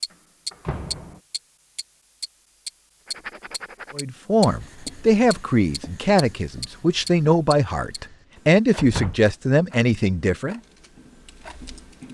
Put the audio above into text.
Form. They have creeds and catechisms which they know by heart. And if you suggest to them anything different,